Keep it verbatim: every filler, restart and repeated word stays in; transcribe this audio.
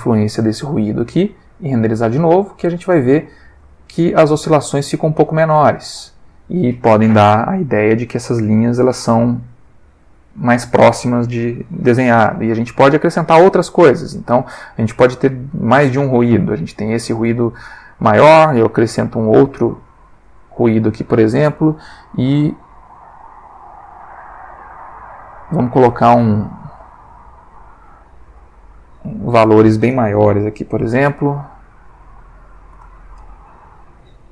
influência desse ruído aqui e renderizar de novo, que a gente vai ver que as oscilações ficam um pouco menores e podem dar a ideia de que essas linhas elas são mais próximas de desenhar. E a gente pode acrescentar outras coisas. Então, a gente pode ter mais de um ruído. A gente tem esse ruído maior, eu acrescento um outro ruído aqui, por exemplo, e vamos colocar um valores bem maiores aqui, por exemplo.